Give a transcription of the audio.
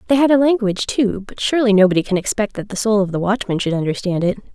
They had a language too, but surely nobody can expect that the soul of the Watchman should understand it.